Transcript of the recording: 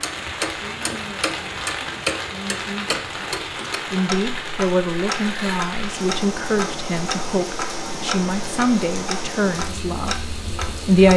Indeed, there was a look in her eyes which encouraged him to hope she might some day return his love. In the